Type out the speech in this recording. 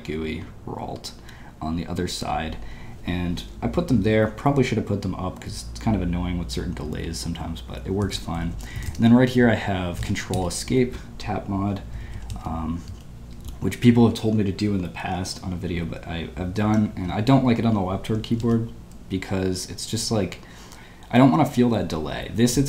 GUI Ralt on the other side. And I put them there. Probably should have put them up because it's kind of annoying with certain delays sometimes, but it works fine. And then right here I have Control Escape tap mod, which people have told me to do in the past on a video, but I've done, and I don't like it on the left-hand keyboard because it's just like, I don't want to feel that delay. This, it's